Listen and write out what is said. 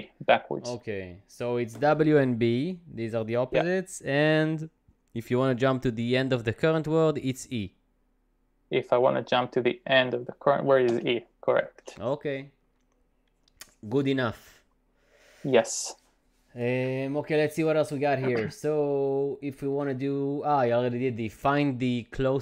backwards. Okay, so it's W and B. These are the opposites. Yeah. And if you want to jump to the end of the current word, it's E. If I want to jump to the end of the current word, is E. Correct. Okay. Good enough. Yes. Okay, let's see what else we got here. So if we want to do, you already did the find the closest